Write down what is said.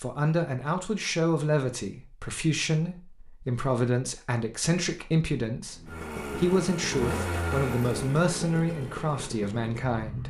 For under an outward show of levity, profusion, improvidence, and eccentric impudence, he was in truth one of the most mercenary and crafty of mankind.